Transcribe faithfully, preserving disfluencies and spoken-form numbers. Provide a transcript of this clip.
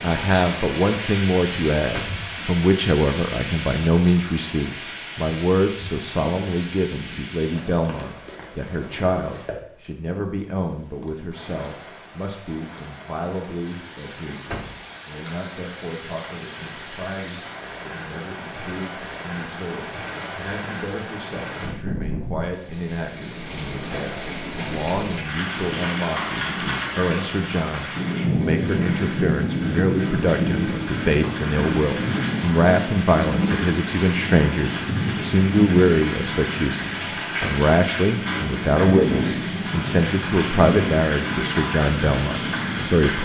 I have but one thing more to add, from which, however, I can by no means recede. My word so solemnly given to Lady Belmont that her child should never be owned but with herself must be inviolably adhered to. I will not therefore talk of its impropriety and never conclude its any story. And I can better herself to remain quiet and inactive in the past. The long and mutual animosity between her and Sir John will make her interference merely productive of debates and ill will. And wrath and violence have hitherto been strangers, soon grew weary of such use, and rashly, and without a witness, consented to a private marriage with Sir John Belmont, very